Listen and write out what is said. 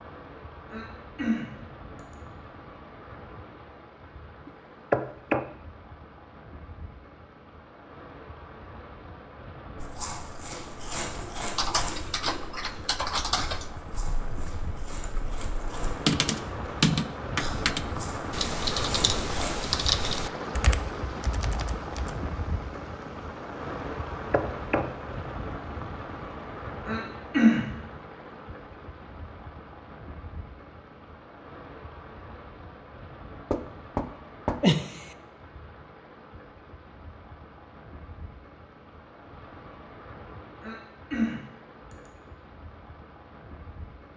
(no speech)